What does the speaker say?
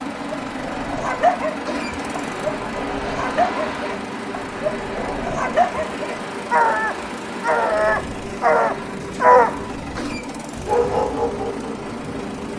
(no speech)